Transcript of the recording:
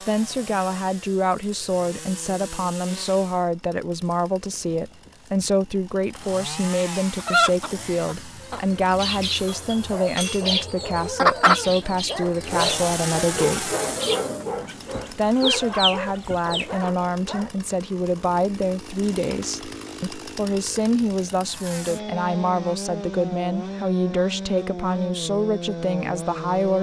Then Sir Galahad drew out his sword, and set upon them so hard that it was marvel to see it, and so through great force he made them to forsake the field. And Galahad chased them till they entered into the castle, and so passed through the castle at another gate. Then was Sir Galahad glad, and unarmed him, and said he would abide there 3 days. For his sin he was thus wounded, and I marvel, said the good man, how ye durst take upon you so rich a thing as the high order